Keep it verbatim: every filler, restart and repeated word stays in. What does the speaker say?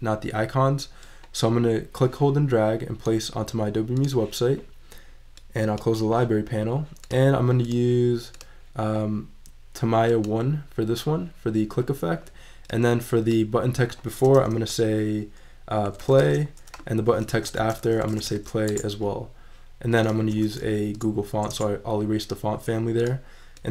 not the icons. So I'm going to click, hold, and drag and place onto my Adobe Muse website. And I'll close the library panel. And I'm going to use um, Tamiya one for this one, for the click effect. And then for the button text before, I'm going to say uh, play. And the button text after, I'm going to say play as well. And then I'm going to use a Google font, so I'll erase the font family there.